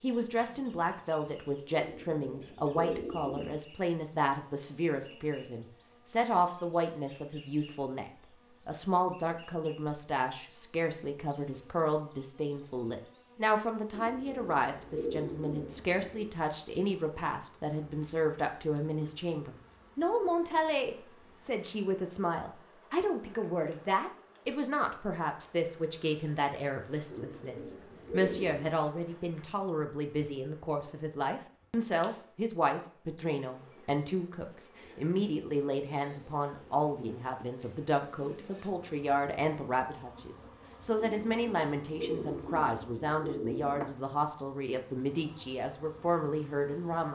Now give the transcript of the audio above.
He was dressed in black velvet with jet trimmings, a white collar as plain as that of the severest Puritan, set off the whiteness of his youthful neck. A small dark-colored mustache scarcely covered his curled, disdainful lip. Now, from the time he had arrived, this gentleman had scarcely touched any repast that had been served up to him in his chamber. "No, Montalais," said she with a smile. "I don't think a word of that." It was not, perhaps, this which gave him that air of listlessness. Monsieur had already been tolerably busy in the course of his life. Himself, his wife, Petrino, and 2 cooks immediately laid hands upon all the inhabitants of the dovecot, the poultry yard, and the rabbit hutches, so that as many lamentations and cries resounded in the yards of the hostelry of the Medici as were formerly heard in Ramrod.